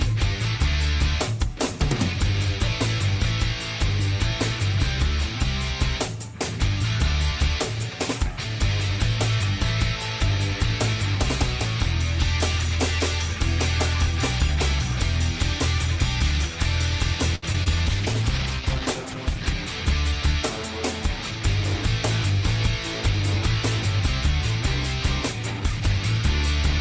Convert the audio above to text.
(no speech)